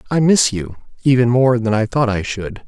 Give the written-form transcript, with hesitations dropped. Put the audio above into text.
I miss you, even more than I thought I should.